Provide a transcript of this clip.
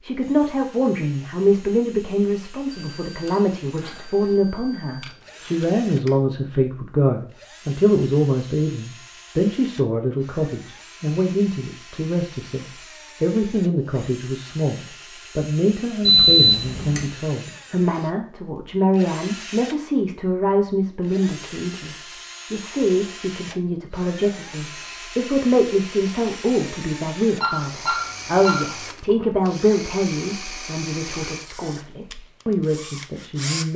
She could not help wondering how Miss Belinda became responsible for the calamity which had fallen upon her. She ran as long as her feet would go, until it was almost evening. Then she saw a little cottage, and went into it to rest herself. Everything in the cottage was small, but neater and cleaner than can be told. Her manner towards Marianne never ceased to arouse Miss Belinda to interest. "You see," she continued apologetically, "it's what makes me seem so old to be their real father." "Oh yes, Tinker Bell will tell you," Andy retorted scornfully. Very wretched that she knew